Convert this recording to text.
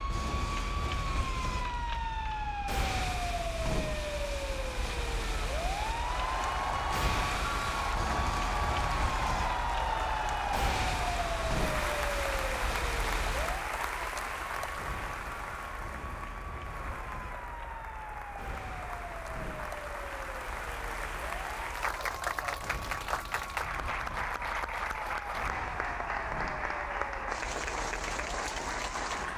(no speech)